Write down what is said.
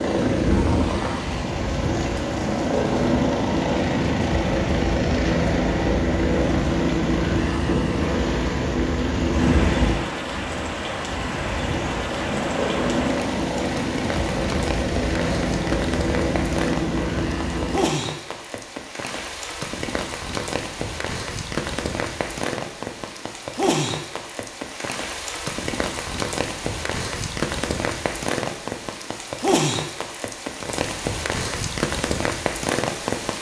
(no speech)